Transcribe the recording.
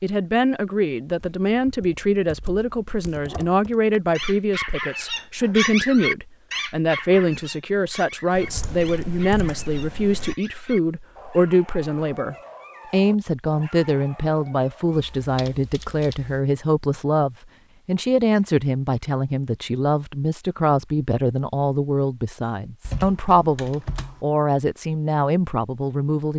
It had been agreed that the demand to be treated as political prisoners inaugurated by previous pickets should be continued, and that failing to secure such rights, they would unanimously refuse to eat food or do prison labor. Ames had gone thither impelled by a foolish desire to declare to her his hopeless love, and she had answered him by telling him that she loved Mr. Crosbie better than all the world besides. Her own probable, or as it seemed now improbable, removal